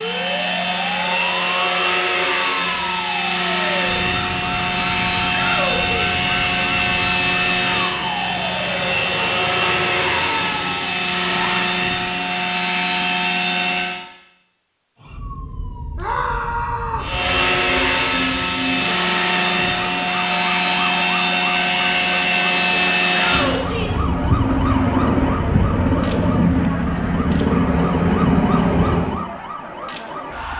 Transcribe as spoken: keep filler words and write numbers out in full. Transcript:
(no speech)